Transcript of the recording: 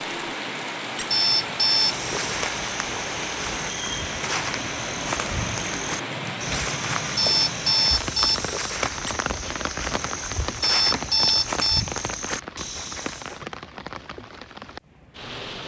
(no speech)